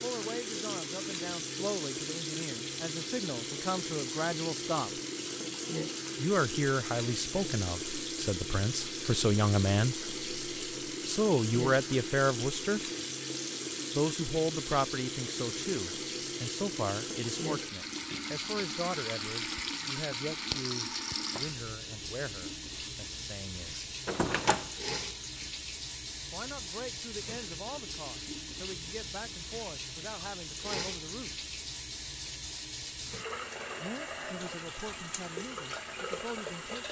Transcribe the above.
Fuller waved his arms up and down slowly to the engineer as a signal to come to a gradual stop. "You are here highly spoken of," said the Prince, "for so young a man. So you were at the affair of Worcester?" "Those who hold the property think so too, and so far it is fortunate. As for his daughter, Edward, you have yet to win her and wear her, as the saying is." "Why not break through the ends of all the cars so we can get back and forth without having to climb over the roof?" Well, there was a report from Chattanooga that the boat had been taken